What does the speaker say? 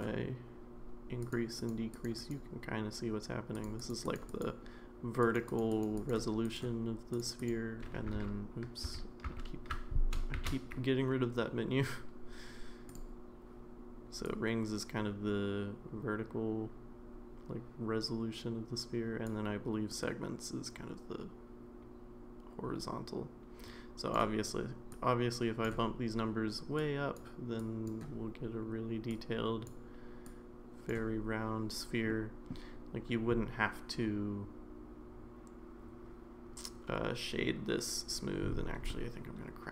I increase and decrease, you can kind of see what's happening. This is like the vertical resolution of the sphere, and then, oops, I keep getting rid of that menu. So rings is kind of the vertical like resolution of the sphere, and then I believe segments is kind of the horizontal. So obviously if I bump these numbers way up, then we'll get a really detailed, very round sphere. Like you wouldn't have to shade this smooth, and actually I think I'm going to crack